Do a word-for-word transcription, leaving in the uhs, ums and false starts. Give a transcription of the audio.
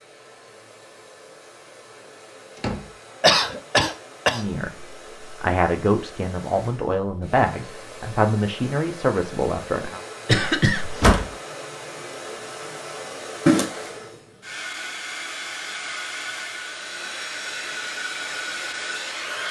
Here, I had a goat skin of almond oil in the bag and found the machinery serviceable after an hour.